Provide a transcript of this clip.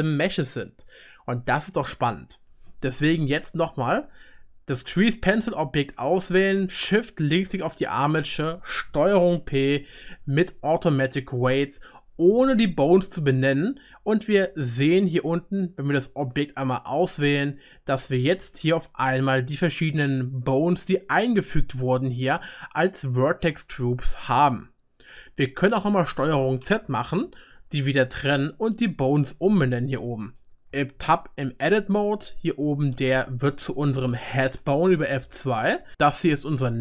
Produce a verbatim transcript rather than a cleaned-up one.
Meshes sind. Und das ist doch spannend. Deswegen jetzt nochmal das Crease Pencil Objekt auswählen, Shift Linksklick auf die Armature, Steuerung P mit Automatic Weights, ohne die Bones zu benennen. Und wir sehen hier unten, wenn wir das Objekt einmal auswählen, dass wir jetzt hier auf einmal die verschiedenen Bones, die eingefügt wurden, hier als Vertex Groups haben. Wir können auch nochmal Steuerung Z machen, die wieder trennen und die Bones umbenennen hier oben. Tab im Edit Mode, hier oben, der wird zu unserem Head Bone über F zwei. Das hier ist unser